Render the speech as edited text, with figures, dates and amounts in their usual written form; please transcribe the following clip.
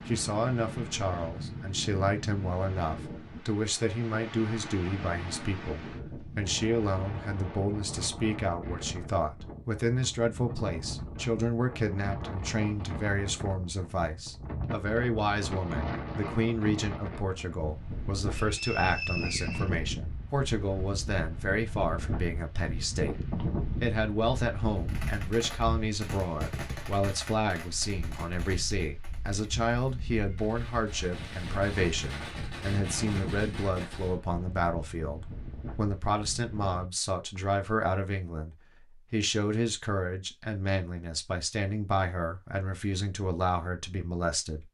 She saw enough of Charles, and she liked him well enough to wish that he might do his duty by his people, and she alone had the boldness to speak out what she thought. Within this dreadful place, children were kidnapped and trained to various forms of vice. A very wise woman, the Queen Regent of Portugal, was the first to act on this information. Portugal was then very far from being a petty state. It had wealth at home and rich colonies abroad, while its flag was seen on every sea. As a child, he had borne hardship and privation, and had seen the red blood flow upon the battlefield. When the Protestant mobs sought to drive her out of England, he showed his courage and manliness by standing by her and refusing to allow her to be molested.